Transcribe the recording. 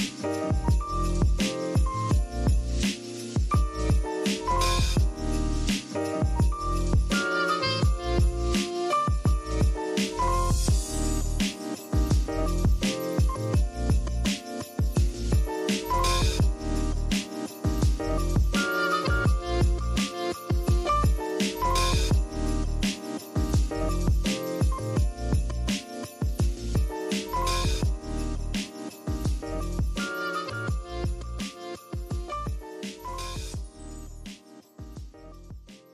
(no speech)